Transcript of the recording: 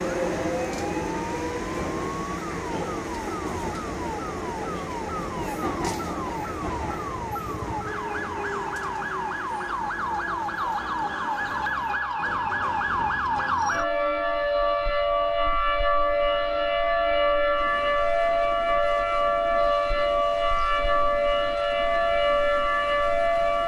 (no speech)